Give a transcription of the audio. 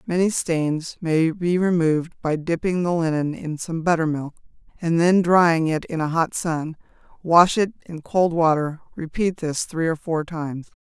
Many stains may be removed by dipping the linen in some buttermilk and then drying it in a hot sun. Wash it in cold water. Repeat this 3 or 4 times.